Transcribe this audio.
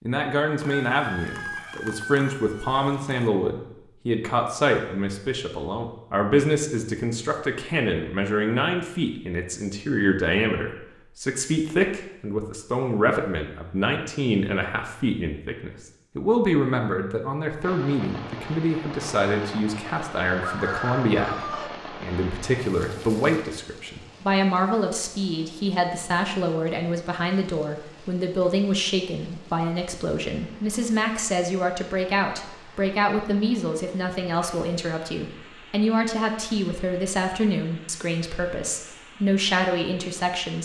In that garden's main avenue, that was fringed with palm and sandalwood, he had caught sight of Miss Bishop alone. Our business is to construct a cannon measuring 9 feet in its interior diameter, 6 feet thick, and with a stone revetment of 19.5 feet in thickness. It will be remembered that on their third meeting, the committee had decided to use cast iron for the Columbiad, and in particular, the white description. By a marvel of speed, he had the sash lowered and was behind the door when the building was shaken by an explosion. Mrs. Max says you are to break out. Break out with the measles if nothing else will interrupt you. And you are to have tea with her this afternoon. Strange purpose. No shadowy intersections.